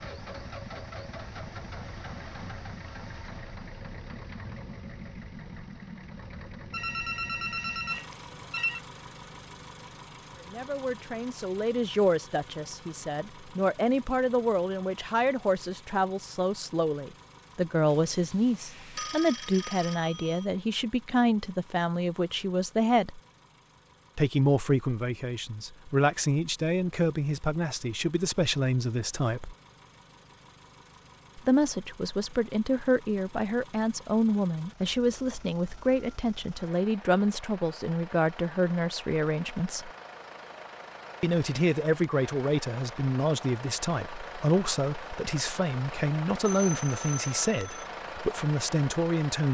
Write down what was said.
"Never were trains so late as yours, Duchess," he said, "nor any part of the world in which hired horses travel so slowly." The girl was his niece, and the Duke had an idea that he should be kind to the family of which he was the head. Taking more frequent vacations, relaxing each day, and curbing his pugnacity should be the special aims of this type. The message was whispered into her ear by her aunt's own woman as she was listening with great attention to Lady Drummond's troubles in regard to her nursery arrangements. He noted here that every great orator has been largely of this type, and also that his fame came not alone from the things he said, but from the stentorian tones